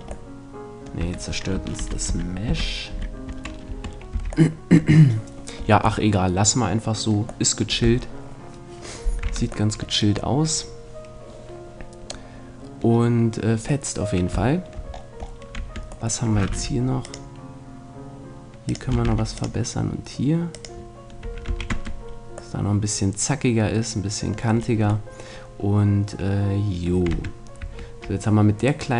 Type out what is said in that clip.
Ne, zerstört uns das Mesh. Ja, ach egal, lassen wir einfach so. Ist gechillt. Sieht ganz gechillt aus. Und fetzt auf jeden Fall. Was haben wir jetzt hier noch? Hier können wir noch was verbessern. Und hier. Dass da noch ein bisschen zackiger ist, ein bisschen kantiger. Und jo. So, jetzt haben wir mit der kleinen